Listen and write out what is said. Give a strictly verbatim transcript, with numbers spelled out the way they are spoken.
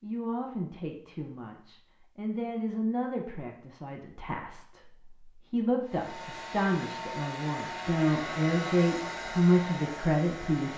You often take too much, and that is another practice I detest. He looked up, astonished at my warmth. Don't arrogate too much of the credit to